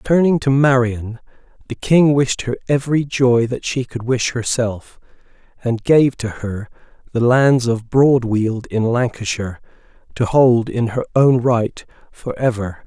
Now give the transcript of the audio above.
Turning to Marian, the King wished her every joy that she could wish herself, and gave to her the lands of Broadweald in Lancashire, to hold in her own right for ever.